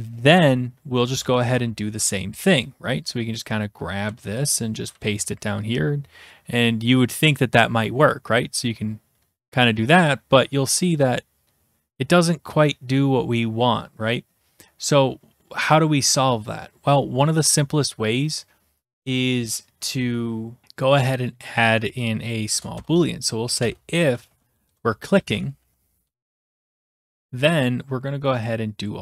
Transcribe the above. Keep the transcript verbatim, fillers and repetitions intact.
then we'll just go ahead and do the same thing, right? So we can just kind of grab this and just paste it down here. And you would think that that might work, right? So you can kind of do that, but you'll see that it doesn't quite do what we want, right? So how do we solve that? Well, one of the simplest ways is to go ahead and add in a small Boolean. So we'll say if we're clicking, then we're going to go ahead and do